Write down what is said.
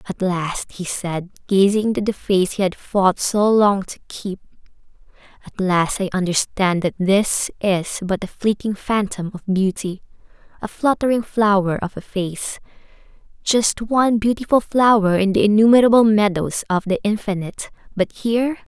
"At last," he said, gazing into the face he had fought so long to keep. "At last I understand that this is but a fleeting phantom of beauty, a fluttering flower of a face, just one beautiful flower in the innumerable meadows of the infinite. But here,